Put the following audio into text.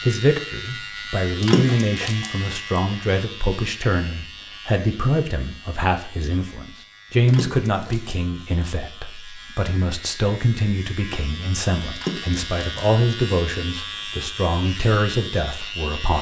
His victory, by relieving the nation from the strong dread of Popish tyranny, had deprived him of half his influence. James could not be king in effect, but he must still continue to be king in semblance. In spite of all his devotions, the strong terrors of death were upon him.